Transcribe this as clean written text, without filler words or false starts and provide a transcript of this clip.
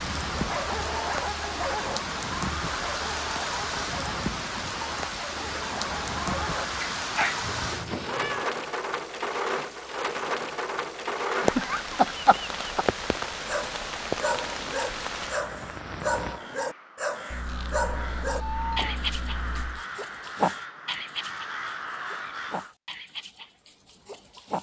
(no speech)